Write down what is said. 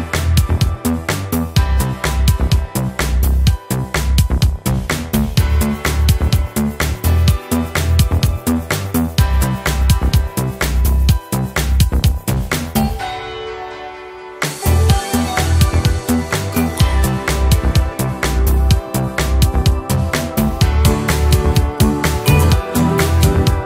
(no speech)